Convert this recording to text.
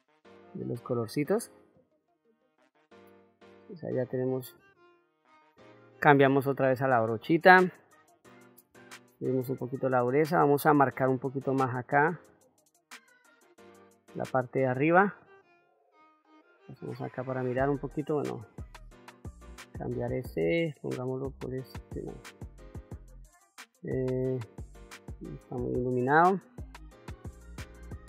de los colorcitos. Pues ahí ya tenemos, cambiamos otra vez a la brochita, subimos un poquito la dureza, vamos a marcar un poquito más acá la parte de arriba. Pasamos acá para mirar un poquito, bueno, cambiar ese, pongámoslo por este, no. Está muy iluminado.